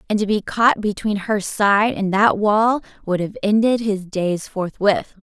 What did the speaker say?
and to be caught between her side and that wall would have ended his days forthwith.